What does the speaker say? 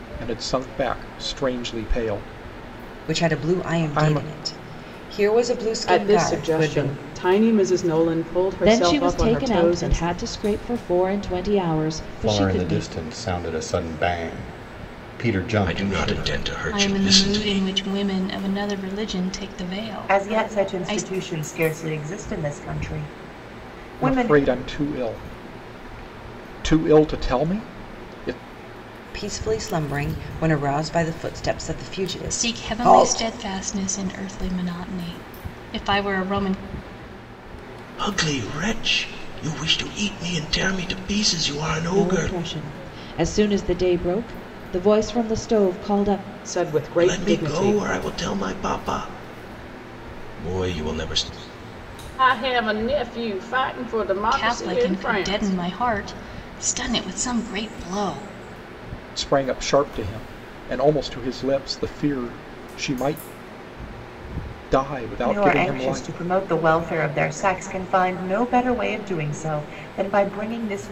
and had sunk back, strangely pale. Which had a blue iron gate in it. Here was a blue-skinned guard. At this suggestion, tiny Mrs. Nolan pulled herself up on her toes. Then she was taken out and had to scrape for 24 hours. Far in the distance sounded a sudden bang. Peter jumped. I do not intend to hurt you. I am in the mood in which women of another religion take the veil. As yet, such institutions scarcely exist in this country. I'm afraid I'm too ill. Too ill to tell me? Peacefully slumbering when aroused by the footsteps of the fugitive. Seek heavenly steadfastness in earthly monotony. If I were a Roman... Ugly wretch! You wish to eat me and tear me to pieces. You are an ogre. As soon as the day broke, the voice from the stove called up, said with great dignity, "Let me go, or I will tell my papa." Boy, you will never... I have a nephew fighting for democracy in France. Could deaden my heart, stun it with some great blow. Sprang up sharp to him, and almost to his lips the fear she might die without giving him life. Those who are anxious to promote the welfare of their sex can find no better way of doing so than by bringing this